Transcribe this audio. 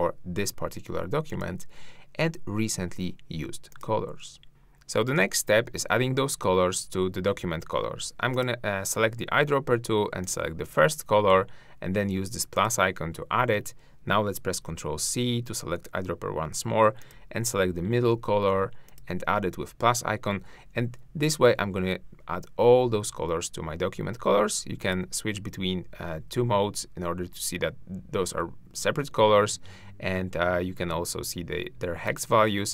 for this particular document, add recently used colors. So the next step is adding those colors to the document colors. I'm going to select the eyedropper tool and select the first color, and then use this plus icon to add it. Now let's press Ctrl+C to select eyedropper once more and select the middle color and add it with plus icon. And this way I'm going to add all those colors to my document colors. You can switch between two modes in order to see that those are separate colors, and you can also see their hex values.